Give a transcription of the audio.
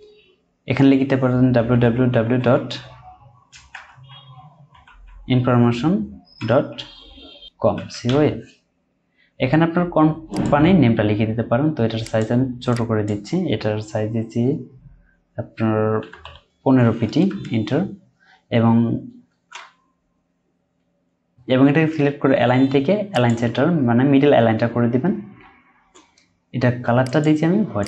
এখানে লিখতে পারেন www.information.com এখানে আপনার কোম্পানির নেমটা লিখে দিতে পারেন। তো এটার সাইজ আমি ছোট করে দিচ্ছি, এটার সাইজ দিচ্ছি আপনার 15 পিটি ইন্টার, এবং এটাকে সিলেক্ট করে অ্যালাইন থেকে অ্যালাইন সেন্টার মানে মিডল অ্যালাইনটা করে দিবেন। এটা কালারটা দিয়েছি আমি হোয়াইট।